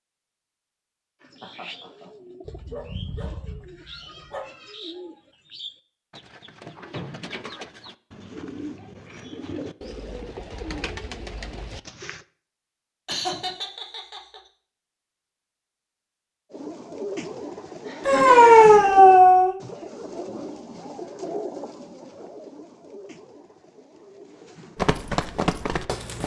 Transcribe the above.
(no speech)